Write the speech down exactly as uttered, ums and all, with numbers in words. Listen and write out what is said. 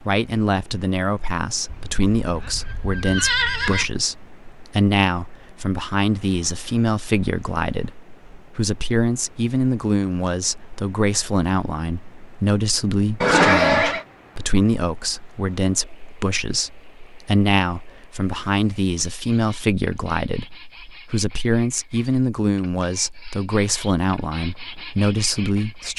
Right and left of the narrow pass between the oaks were dense bushes, and now, from behind these a female figure glided, whose appearance, even in the gloom, was, though graceful in outline, noticeably strange. Between the oaks were dense bushes, and now, from behind these a female figure glided, whose appearance, even in the gloom, was, though graceful in outline, noticeably strange.